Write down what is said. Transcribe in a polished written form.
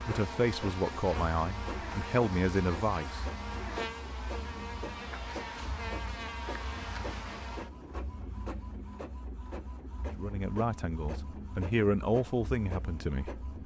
but her face was what caught my eye and held me as in a vice. Running at right angles, and here an awful thing happened to me.